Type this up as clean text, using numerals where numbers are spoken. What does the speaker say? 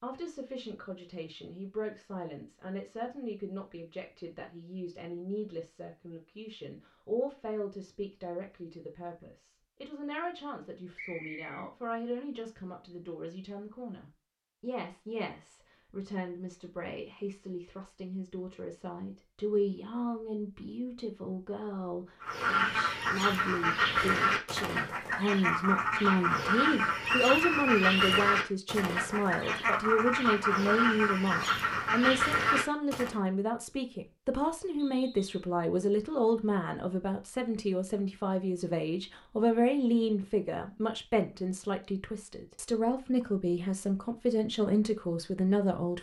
After sufficient cogitation he broke silence, and it certainly could not be objected that he used any needless circumlocution, or failed to speak directly to the purpose. "It was a narrow chance that you saw me now, for I had only just come up to the door as you turned the corner." "Yes, yes," returned Mr. Bray, hastily thrusting his daughter aside, "to a young and beautiful girl, lovely bitch, and not 19. The older moneylender wagged his chin and smiled, but he originated no new remark, and they sat for some little time without speaking. The parson who made this reply was a little old man of about 70 or 75 years of age, of a very lean figure, much bent and slightly twisted. Mr. Ralph Nickleby has some confidential intercourse with another old